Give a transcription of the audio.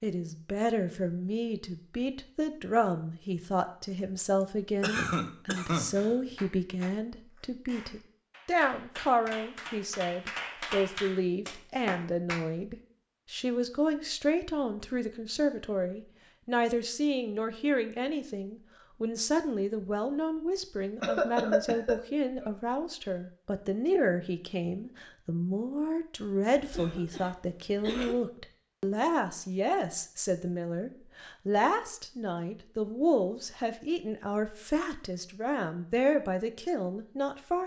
"It is better for me to beat the drum," he thought to himself again, and so he began to beat it. "Down, Caro!" he said, both relieved and annoyed. She was going straight on through the conservatory, neither seeing nor hearing anything, when suddenly the well-known whispering of Mademoiselle Bourienne aroused her. But the nearer he came, the more dreadful he thought the killing looked. "Alas, yes!" said the miller. "Last night the wolves have eaten our fattest ram there by the kiln not far